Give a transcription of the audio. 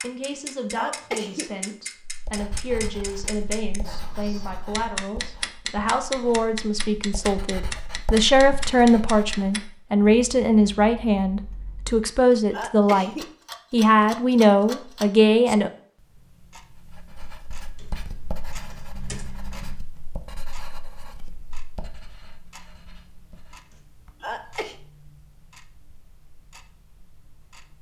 In cases of doubtful dissent and of peerages in abeyance claimed by collaterals, the House of Lords must be consulted. The sheriff turned the parchment and raised it in his right hand to expose it to the light. He had, we know, a gay and